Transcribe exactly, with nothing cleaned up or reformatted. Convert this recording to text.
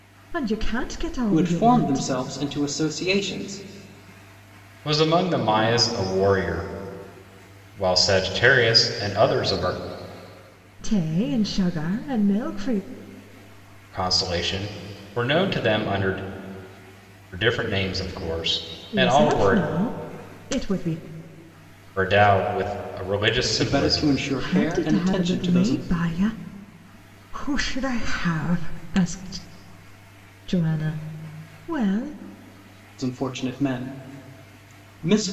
And you can't get on who had formed themselves into associations. Was among the Mayas a warrior, while Sagittarius and others of our Tay and Sugar and Milkfruit constellation were known to them under different names, of course, and yes, all were no. it would be endowed with a religious symbolism. Better to ensure care and attention to those. By Who should I have? Asked Joanna. Well, unfortunate men. Miss